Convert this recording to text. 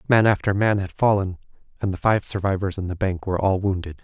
Man after man had fallen, and the 5 survivors in the bank were all wounded.